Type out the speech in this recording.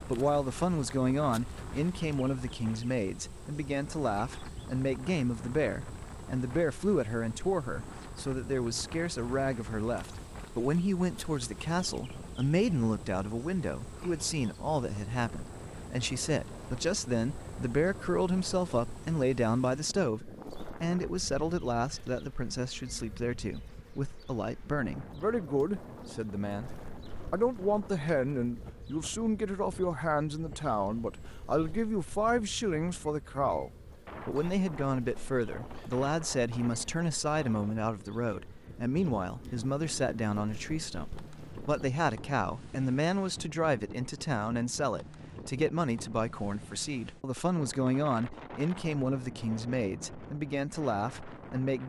But while the fun was going on, in came one of the king's maids, and began to laugh and make game of the bear. And the bear flew at her and tore her, so that there was scarce a rag of her left. But when he went towards the castle, a maiden looked out of a window, who had seen all that had happened. And she said, but just then the bear curled himself up and lay down by the stove, and it was settled at last that the princess should sleep there too, with a light burning. Very good, said the man. I don't want the hen, and you'll soon get it off your hands in the town, but I'll give you 5 shillings for the cow. But when they had gone a bit further, the lad said he must turn aside a moment out of the road, and meanwhile his mother sat down on a tree stump. But they had a cow, and the man was to drive it into town and sell it, to get money to buy corn for seed. While the fun was going on, in came one of the king's maids, and began to laugh and make